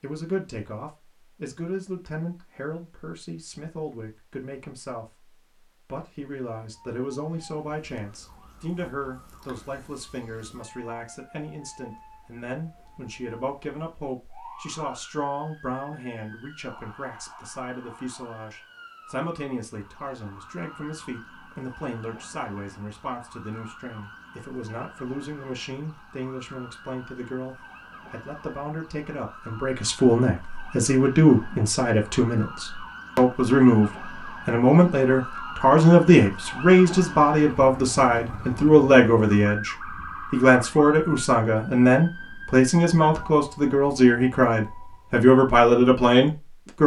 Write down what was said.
It was a good takeoff, as good as Lieutenant Harold Percy Smith Oldwick could make himself. But he realized that it was only so by chance. It seemed to her that those lifeless fingers must relax at any instant, and then, when she had about given up hope, she saw a strong brown hand reach up and grasp the side of the fuselage. Simultaneously, Tarzan was dragged from his feet, and the plane lurched sideways in response to the new strain. If it was not for losing the machine, the Englishman explained to the girl, I'd let the bounder take it up and break his fool neck, as he would do inside of 2 minutes. The rope was removed, and a moment later, Tarzan of the Apes raised his body above the side and threw a leg over the edge. He glanced forward at Usanga, and then, placing his mouth close to the girl's ear, he cried, Have you ever piloted a plane?